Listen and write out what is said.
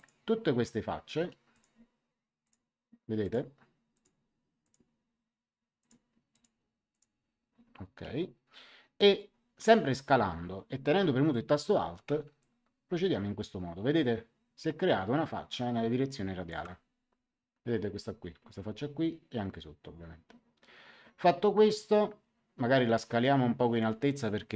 tutte queste facce, vedete? Ok, e sempre scalando e tenendo premuto il tasto Alt procediamo in questo modo. Vedete, si è creata una faccia nella direzione radiale, vedete questa qui, questa faccia qui e anche sotto ovviamente. Fatto questo, magari la scaliamo un po' in altezza perché